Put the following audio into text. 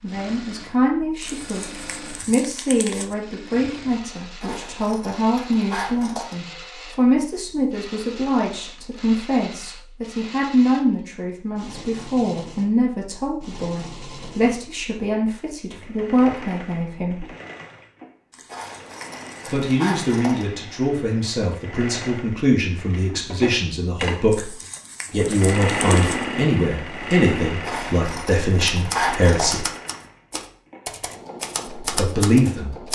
Then, as kindly as she could, Miss Celia read the brief letter which told the hard news bluntly, for Mr. Smithers was obliged to confess that he had known the truth months before and never told the boy, lest he should be unfitted for the work they gave him. But he leaves the reader to draw for himself the principal conclusion from the expositions in the whole book. Yet you will not find anywhere anything like the definition heresy. But believe them,